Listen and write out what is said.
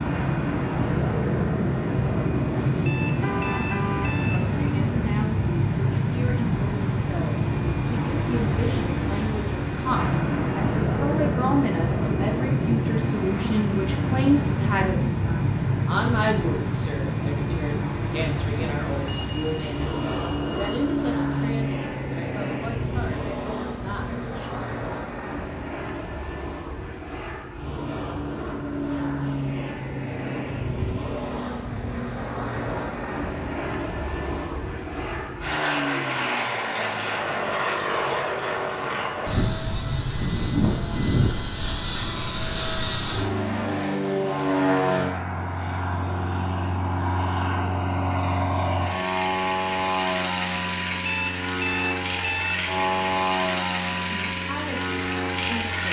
The previous analyses which here enjoin utils to use the ambitious language of Kant as the prolegomena to every future solution which claims the title of science. On my word, sir, I returned, answering in our old schoolma'am English, that into such a transport I felt quite sorry that it was not a ship.